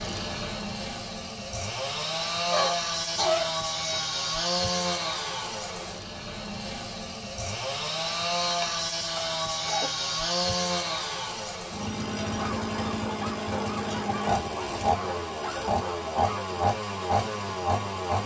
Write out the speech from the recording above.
(no speech)